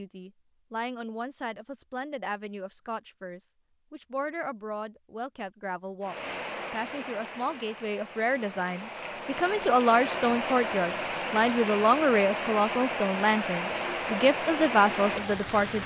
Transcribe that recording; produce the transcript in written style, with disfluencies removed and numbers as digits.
beauty, lying on one side of a splendid avenue of Scotch firs, which border a broad, well-kept gravel walk. Passing through a small gateway of rare design, we come into a large stone courtyard, lined with a long array of colossal stone lanterns, the gift of the vassals of the departed